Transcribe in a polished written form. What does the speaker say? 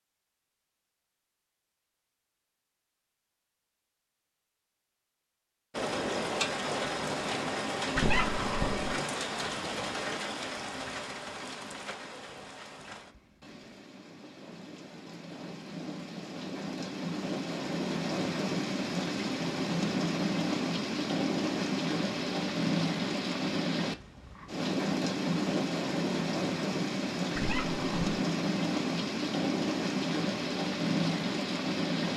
(no speech)